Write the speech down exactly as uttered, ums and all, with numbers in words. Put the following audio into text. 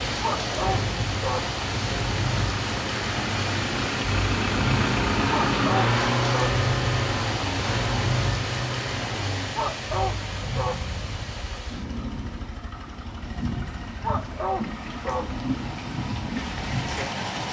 (no speech)